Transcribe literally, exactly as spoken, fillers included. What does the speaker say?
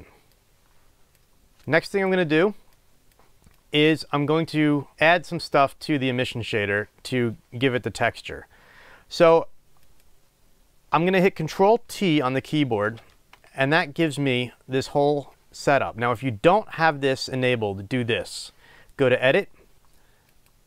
Next thing I'm going to do is I'm going to add some stuff to the emission shader to give it the texture. So I'm going to hit Control T on the keyboard, and that gives me this whole setup. Now if you don't have this enabled, do this. Go to Edit,